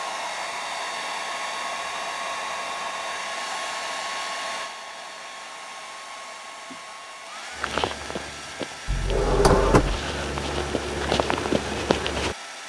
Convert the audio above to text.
(no speech)